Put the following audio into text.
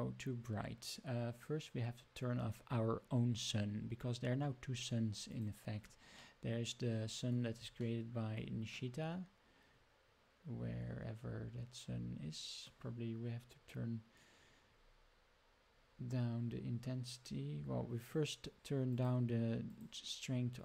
too bright. First we have to turn off our own sun, because there are now two suns in effect. There's the sun that is created by Nishita, wherever that sun is. Probably we have to turn down the intensity. Well, we first turn down the strength